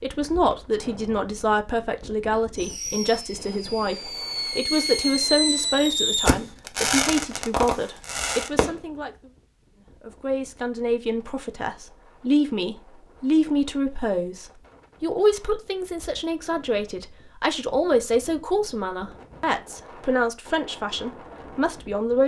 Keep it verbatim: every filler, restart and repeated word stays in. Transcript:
It was not that he did not desire perfect legality in justice to his wife. It was that he was so indisposed at the time that he hated to be bothered. It was something like the of grey Scandinavian prophetess. Leave me. Leave me to repose. You always put things in such an exaggerated, I should almost say so coarse a manner. Pets, pronounced French fashion, must be on the road.